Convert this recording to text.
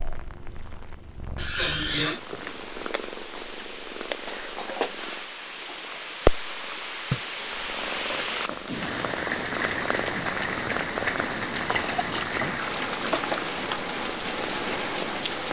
(no speech)